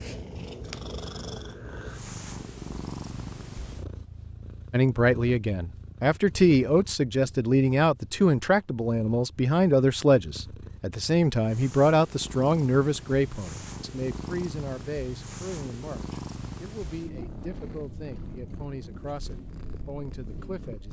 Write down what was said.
Shining brightly again. After tea, Oates suggested leading out the two intractable animals behind other sledges. At the same time, he brought out the strong, nervous gray pony. It may freeze in our bays early in March. It will be a difficult thing to get ponies across it, owing to the cliff edges